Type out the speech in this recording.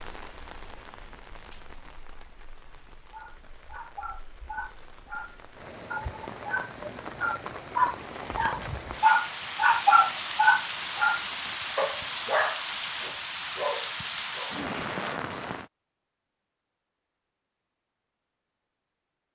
(no speech)